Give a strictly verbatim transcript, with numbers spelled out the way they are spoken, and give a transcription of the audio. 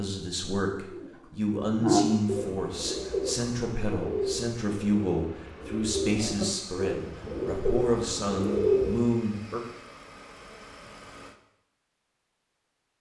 This work, you unseen force, centripetal, centrifugal, through spaces spread, rapport of sun, moon, earth.